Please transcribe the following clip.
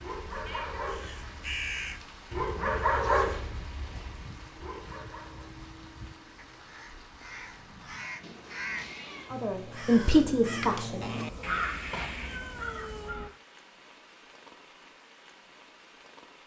Other in piteous fashion.